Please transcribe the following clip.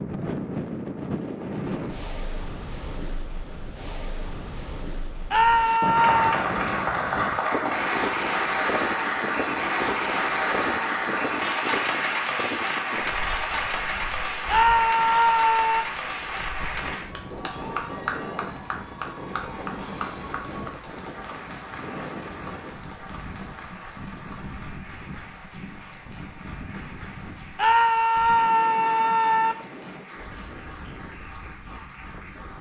(no speech)